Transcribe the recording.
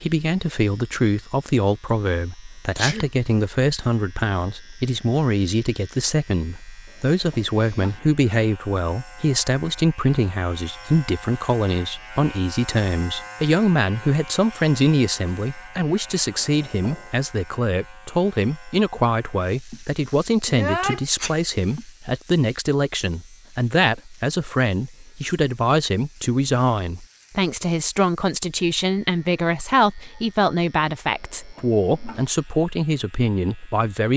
he began to feel the truth of the old proverb that after getting the first £100, it is more easy to get the second. Those of his workmen who behaved well, he established in printing houses in different colonies, on easy terms. A young man who had some friends in the assembly, and wished to succeed him as their clerk, told him, in a quiet way, that it was intended to displace him at the next election, and that, as a friend, he should advise him to resign. Thanks to his strong constitution and vigorous health, he felt no bad effects. And supporting his opinion by very